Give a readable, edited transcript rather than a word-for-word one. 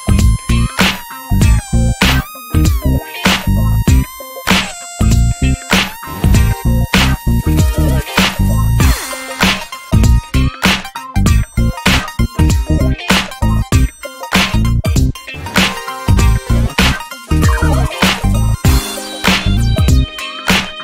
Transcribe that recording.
(no speech)